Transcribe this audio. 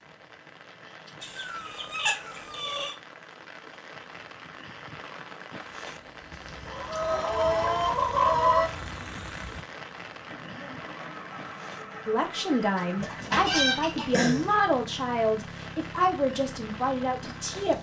Election time. I believe I could be a model child if I were just invited out to tea